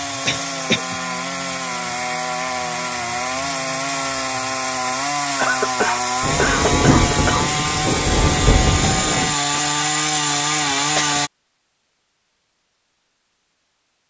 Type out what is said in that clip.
(no speech)